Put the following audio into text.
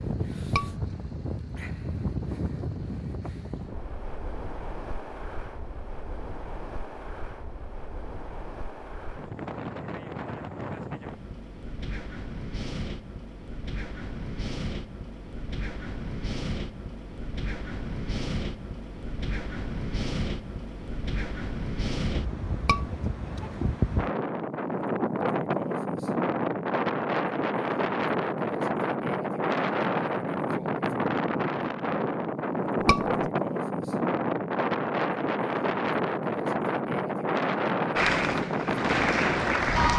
(no speech)